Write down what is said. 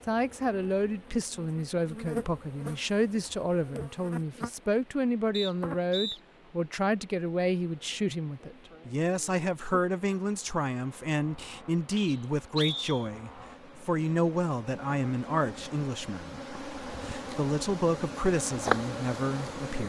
Sykes had a loaded pistol in his overcoat pocket, and he showed this to Oliver and told him if he spoke to anybody on the road or tried to get away, he would shoot him with it. Yes, I have heard of England's triumph, and indeed with great joy, for you know well that I am an arch Englishman. The little book of criticism never appeared.